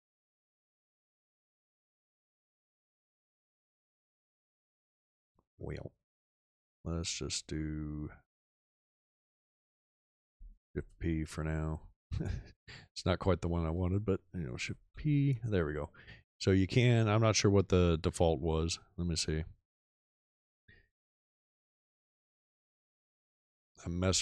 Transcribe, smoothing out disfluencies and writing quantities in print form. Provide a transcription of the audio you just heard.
Well, let's just do Shift P for now. It's not quite the one I wanted, but you know, Shift P. There we go. So you can, I'm not sure what the default was. Let me see. I messed